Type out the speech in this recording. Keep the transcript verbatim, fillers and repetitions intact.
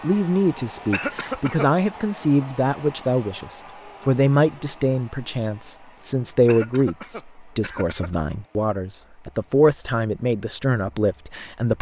leave me to speak, because I have conceived that which thou wishest. For they might disdain, perchance, since they were Greeks, discourse of thine. Waters. At the fourth time it made the stern uplift, and the